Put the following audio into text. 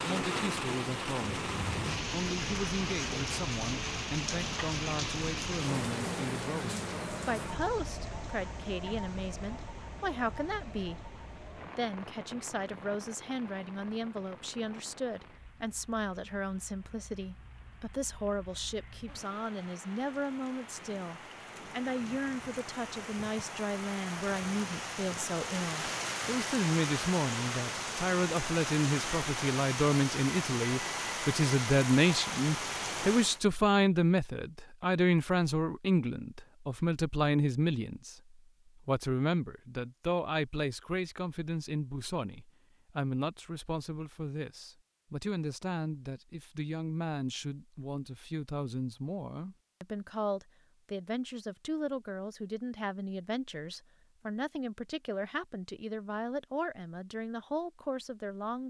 Monte Cristo was at home. Only he was engaged with someone and begged Danglars to wait for a moment in the drawing room. By post? Cried Katie in amazement. Why, how can that be? Then, catching sight of Rose's handwriting on the envelope, she understood, and smiled at her own simplicity. But this horrible ship keeps on and is never a moment still, and I yearn for the touch of the nice dry land where I needn't feel so ill. He was telling me this morning that, tired of letting his property lie dormant in Italy, which is a dead nation, he wished to find a method, either in France or England, of multiplying his millions. What to remember, that though I place great confidence in Busoni, I am not responsible for this. But you understand that if the young man should want a few thousands more... I've been called The Adventures of Two Little Girls Who Didn't Have Any Adventures, for nothing in particular happened to either Violet or Emma during the whole course of their long